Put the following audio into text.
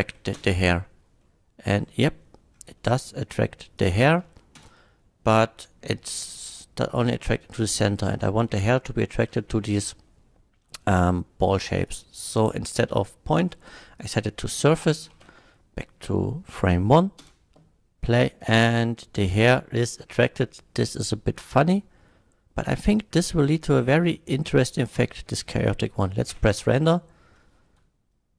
attract the hair. And yep, it does attract the hair, but it's only attracted to the center, and I want the hair to be attracted to these ball shapes. So instead of point, I set it to surface, back to frame 1, play, and the hair is attracted. This is a bit funny, but I think this will lead to a very interesting effect, this chaotic one. Let's press render.